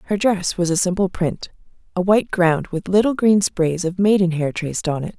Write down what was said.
Her dress was a simple print, a white ground with little green sprays of maidenhair traced on it.